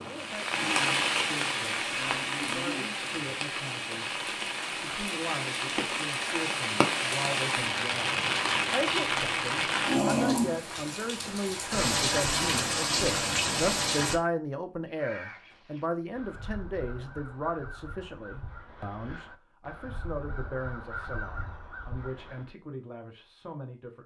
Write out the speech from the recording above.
On very familiar terms with that unit or ship. Thus, they die in the open air, and by the end of 10 days, they've rotted sufficiently. I first noted the bearings of Ceylon, on which antiquity lavished so many different